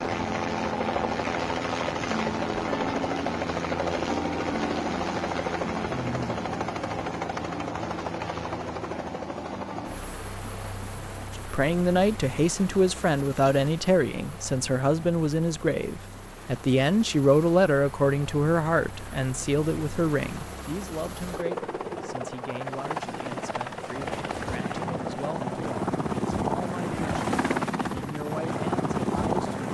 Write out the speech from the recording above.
Praying the knight to hasten to his friend without any tarrying, since her husband was in his grave. At the end she wrote a letter according to her heart, and sealed it with her ring. These loved him greatly, since he gained largely and spent freely, granting what was well in the law. It is all my pleasure, and in your white hands it lies to